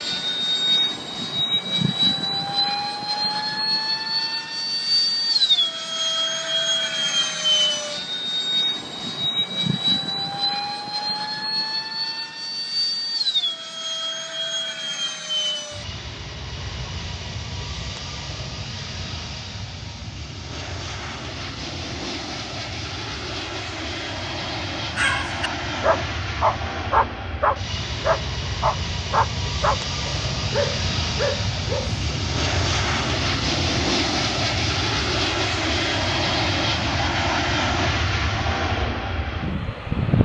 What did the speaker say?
(no speech)